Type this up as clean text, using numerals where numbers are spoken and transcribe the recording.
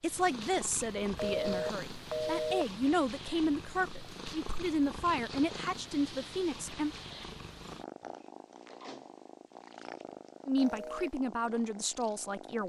It's like this, said Anthea in a hurry. That egg, you know, that came in the carpet. We put it in the fire, and it hatched into the phoenix, and... I mean by creeping about under the stalls like earwax.